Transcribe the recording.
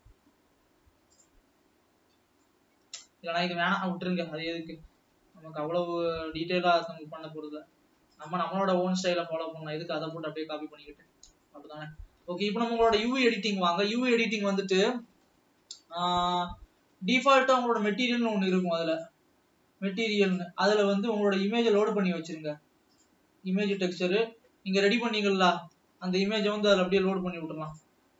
இல்லைனா இது வேணாம் விட்டுருங்க. அது எதுக்கு நமக்கு அவ்வளவு டீட்டெயிலாக நமக்கு பண்ண போகிறது. நம்மளோட ஓன் ஸ்டைலை ஃபாலோ பண்ணலாம். எதுக்கு அதை போட்டு அப்படியே காப்பி பண்ணிக்கிட்டு அப்படிதானே. ஓகே, இப்போ நம்மளோட யூவி எடிட்டிங் வாங்க. யூவி எடிட்டிங் வந்துட்டு டிஃபால்ட்டாக உங்களோட மெட்டீரியல்னு ஒன்று இருக்கும். அதில் வந்து உங்களோட இமேஜை லோடு பண்ணி வச்சுருங்க. இமேஜ் டெக்ஸ்சரு நீங்கள் ரெடி பண்ணீங்களா, அந்த இமேஜை வந்து அதில் அப்படியே லோடு பண்ணி விட்டுடலாம்.